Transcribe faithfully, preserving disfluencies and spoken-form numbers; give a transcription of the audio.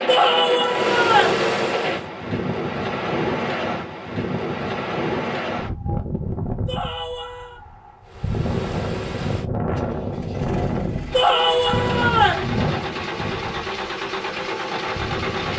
(no speech)